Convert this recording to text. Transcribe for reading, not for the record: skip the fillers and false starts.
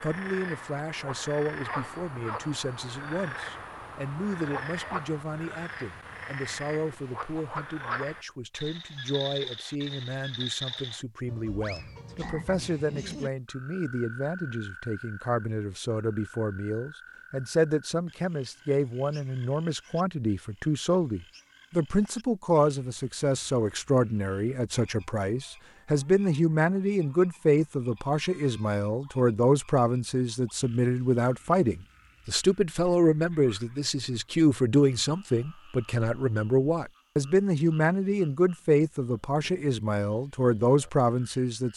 Suddenly, in a flash, I saw what was before me in two senses at once, and knew that it must be Giovanni acting, and the sorrow for the poor hunted wretch was turned to joy at seeing a man do something supremely well. The professor then explained to me the advantages of taking carbonate of soda before meals, and said that some chemists gave one an enormous quantity for 2 soldi. The principal cause of a success so extraordinary at such a price has been the humanity and good faith of the Pasha Ismail toward those provinces that submitted without fighting. The stupid fellow remembers that this is his cue for doing something, but cannot remember what. Has been the humanity and good faith of the Pasha Ismail toward those provinces that